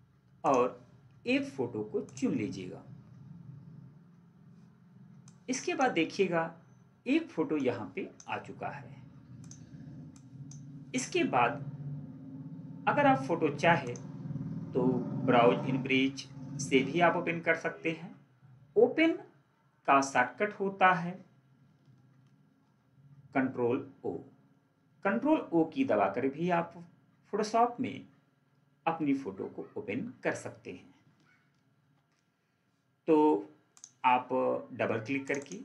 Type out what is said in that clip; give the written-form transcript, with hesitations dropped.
और एक फ़ोटो को चुन लीजिएगा। इसके बाद देखिएगा एक फ़ोटो यहाँ पे आ चुका है। इसके बाद अगर आप फ़ोटो चाहे तो ब्राउज इन ब्रिज से भी आप ओपन कर सकते हैं। ओपन का शॉर्टकट होता है Ctrl+O। Ctrl+O की दबाकर भी आप फोटोशॉप में अपनी फ़ोटो को ओपन कर सकते हैं। तो आप डबल क्लिक करके